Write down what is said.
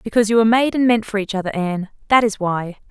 Because you were made and meant for each other, Anne. That is why.